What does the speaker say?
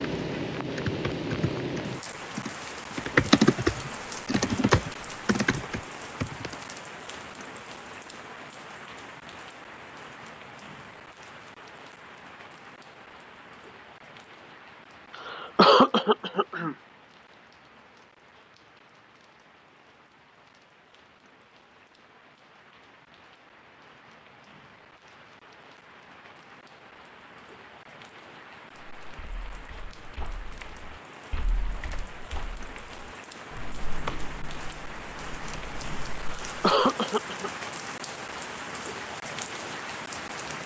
(no speech)